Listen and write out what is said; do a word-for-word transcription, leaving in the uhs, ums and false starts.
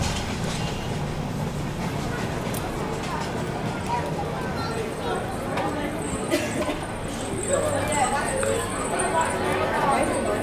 (no speech)